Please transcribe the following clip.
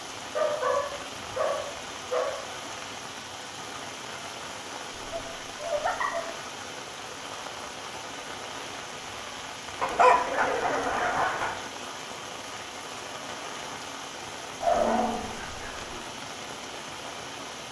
(no speech)